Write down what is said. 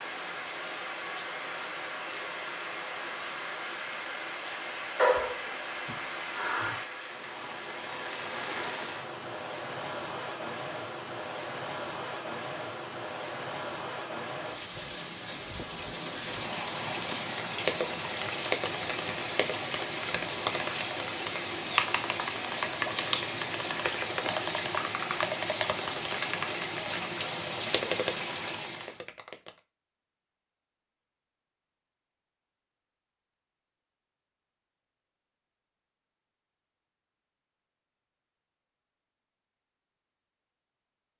(no speech)